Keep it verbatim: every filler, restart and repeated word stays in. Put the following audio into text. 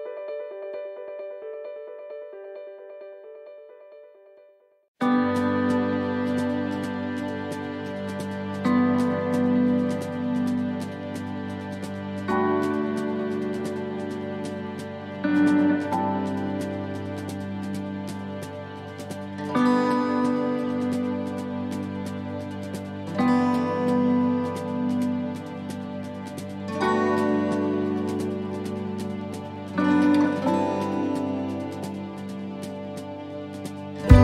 (no speech)